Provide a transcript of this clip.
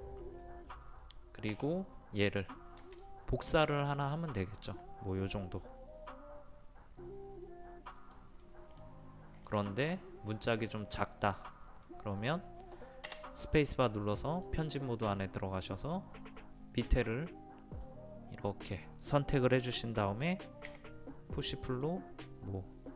그리고 얘를 복사를 하나 하면 되겠죠. 뭐 요정도. 그런데 문짝이 좀 작다 그러면 스페이스바 눌러서 편집 모드 안에 들어가셔서 밑에를 이렇게 선택을 해주신 다음에 푸시풀로 뭐